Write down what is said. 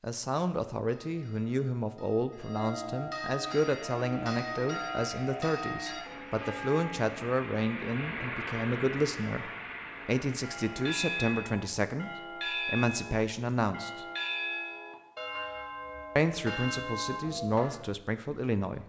A sound authority who knew him of old pronounced him as good at telling an anecdote as in the 30s, but the fluent chatterer reined in and became a good listener. 1862, September 22nd. Emancipation announced. Train through principal cities north to Springfield, Illinois.